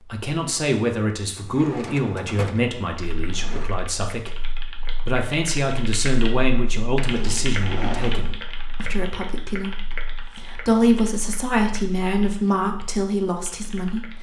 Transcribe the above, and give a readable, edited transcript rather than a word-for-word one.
"I cannot say whether it is for good or ill that you have met, my dear liege," replied Suffolk, "but I fancy I can discern the way in which your ultimate decision will be taken." After a public dinner. Dolly was a society man of mark till he lost his money,